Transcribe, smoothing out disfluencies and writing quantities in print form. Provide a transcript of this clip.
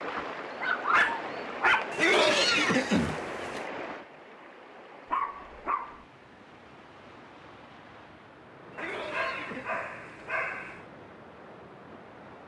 (no speech)